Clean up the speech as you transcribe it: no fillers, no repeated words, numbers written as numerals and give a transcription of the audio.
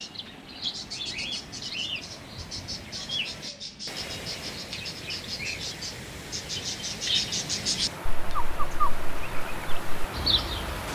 (no speech)